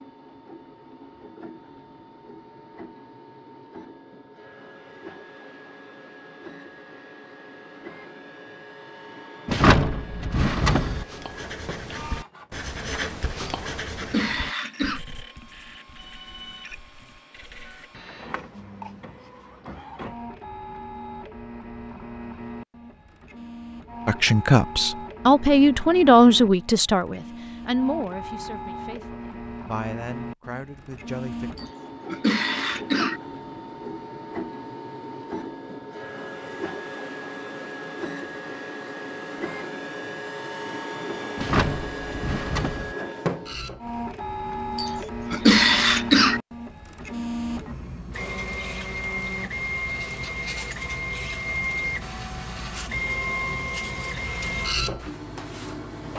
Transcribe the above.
Suction cups. I'll pay you $20 a week to start with, and more if you serve me faithfully. By then, crowded with jellyfish.